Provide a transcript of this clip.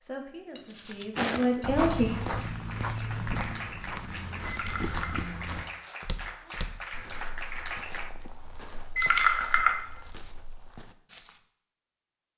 Sophia proceeds with LP.